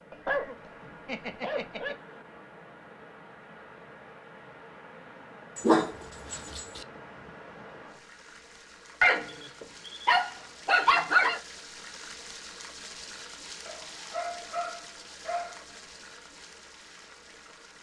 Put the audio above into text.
(no speech)